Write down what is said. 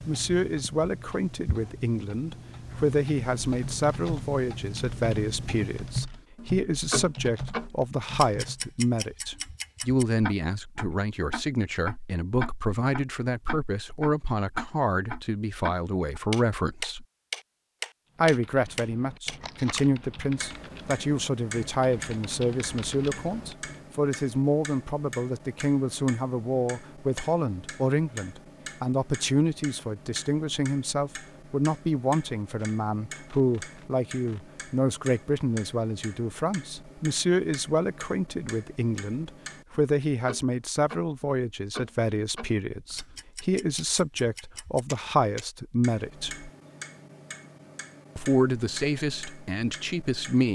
Monsieur is well acquainted with England, whither he has made several voyages at various periods. He is a subject of the highest merit. You will then be asked to write your signature in a book provided for that purpose or upon a card to be filed away for reference. I regret very much, continued the prince, that you should have retired from the service, Monsieur le Comte, for it is more than probable that the king will soon have a war with Holland or England, and opportunities for distinguishing himself would not be wanting for a man who, like you, knows Great Britain as well as you do France. Monsieur is well acquainted with England, whither he has made several voyages at various periods. He is a subject of the highest merit. Afford the safest and cheapest means